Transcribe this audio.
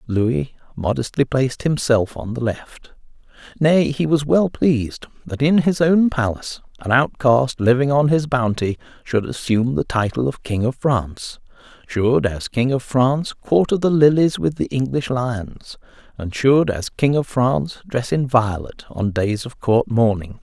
Louis modestly placed himself on the left. Nay, he was well pleased that in his own palace an outcast living on his bounty should assume the title of King of France, should, as King of France, quarter the lilies with the English lions, and should, as King of France, dress in violet on days of court mourning,